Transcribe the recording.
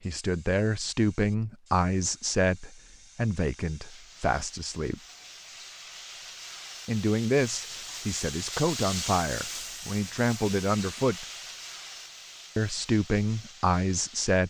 He stood there, stooping, eyes set and vacant, fast asleep. In doing this, he set his coat on fire when he trampled it underfoot. Stooping, eyes set